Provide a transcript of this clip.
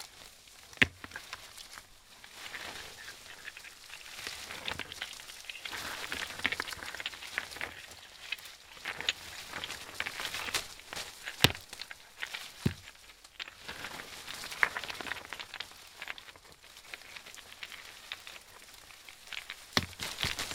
(no speech)